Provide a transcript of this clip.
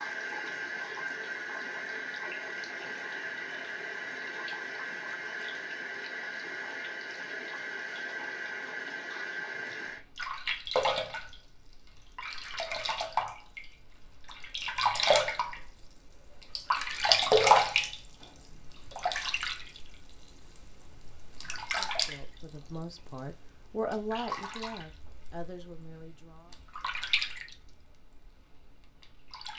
Built, for the most part, were alight with life. Others were merely drawn.